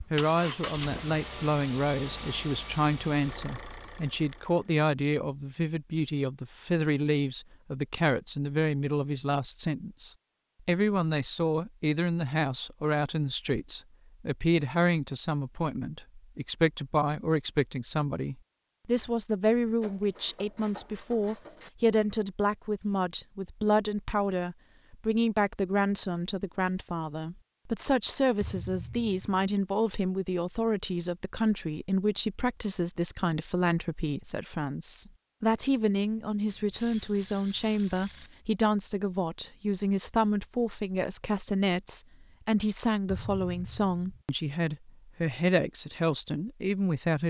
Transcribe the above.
Her eyes were on that late blowing rose as she was trying to answer, and she had caught the idea of the vivid beauty of the feathery leaves of the carrots in the very middle of his last sentence. Every one they saw, either in the house or out in the streets, appeared hurrying to some appointment, expected by or expecting somebody. This was the very room which, 8 months before, he had entered black with mud, with blood and powder, bringing back the grandson to the grandfather. But such services as these might involve him with the authorities of the country in which he practises this kind of philanthropy, said Franz. That evening, on his return to his own chamber, he danced a gavotte, using his thumb and forefinger as castanets, and he sang the following song. She had her headaches at Helston, even without her